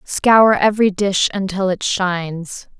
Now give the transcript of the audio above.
Scour every dish until it shines.